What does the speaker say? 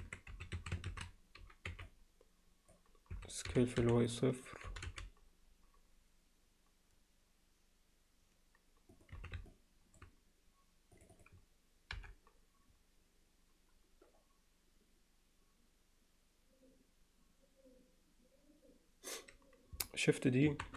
سكيل في الواي 0 شيفت دي